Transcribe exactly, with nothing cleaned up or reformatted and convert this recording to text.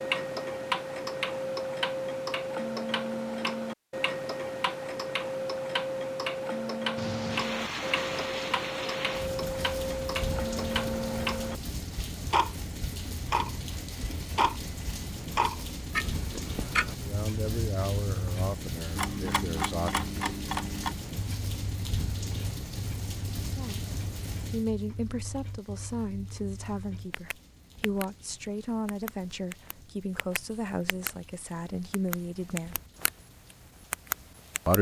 Every hour or oftener if there's oxygen. Oh. He made an imperceptible sign to the tavern keeper. He walked straight on at a venture, keeping close to the houses like a sad and humiliated man.